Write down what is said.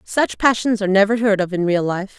Such passions are never heard of in real life.